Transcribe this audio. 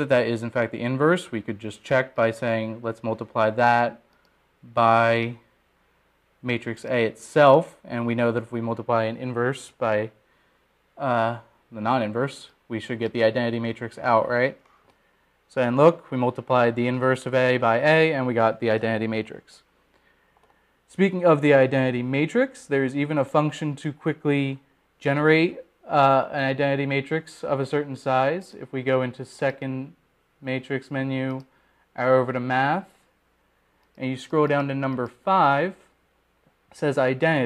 that is in fact the inverse, we could just check by saying let's multiply that by matrix A itself, and we know that if we multiply an inverse by the non-inverse, we should get the identity matrix out, right? So and look, we multiplied the inverse of A by A and we got the identity matrix. Speaking of the identity matrix, there's even a function to quickly generate an identity matrix of a certain size. If we go into second matrix menu, arrow over to math, and you scroll down to number 5, it says identity.